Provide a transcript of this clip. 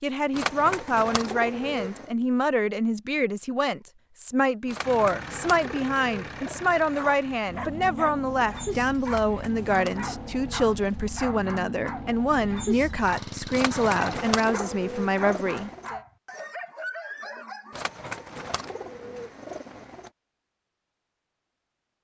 Yet had he Throngplow in his right hand, and he muttered in his beard as he went, "Smite before, smite behind, and smite on the right hand, but never on the left." Down below in the gardens 2 children pursue one another, and one, near caught, screams aloud and rouses me from my reverie.